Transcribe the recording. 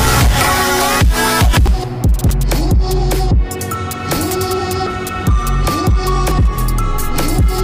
(no speech)